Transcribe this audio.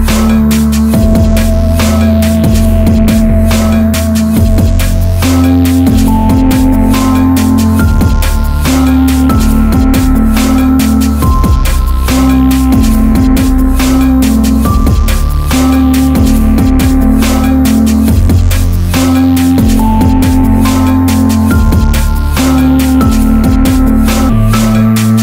(no speech)